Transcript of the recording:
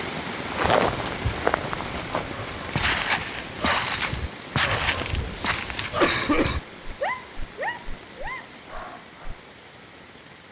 (no speech)